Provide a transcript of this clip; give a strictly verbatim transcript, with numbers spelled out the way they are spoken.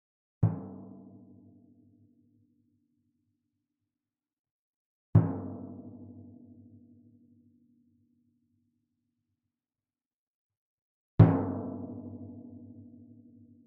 (no speech)